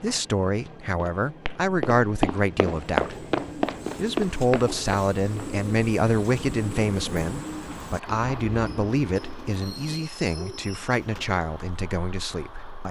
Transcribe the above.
This story, however, I regard with a great deal of doubt. It has been told of Saladin and many other wicked and famous men, but I do not believe it is an easy thing to frighten a child into going to sleep.